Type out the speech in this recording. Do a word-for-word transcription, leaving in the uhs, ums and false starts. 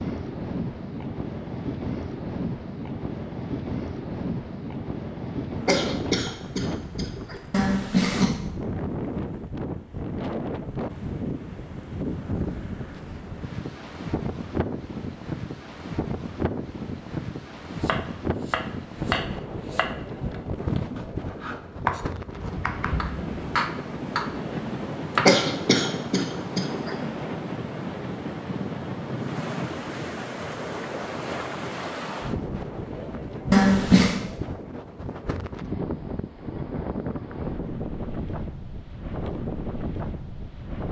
(no speech)